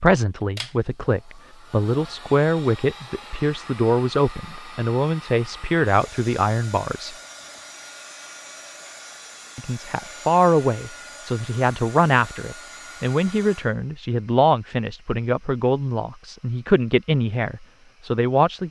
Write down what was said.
Presently, with a click, the little square wicket that pierced the door was opened, and a woman's face peered out through the iron bars. Lincoln's hat far away, so that he had to run after it, and when he returned, she had long finished putting up her golden locks, and he couldn't get any hair, so they watched the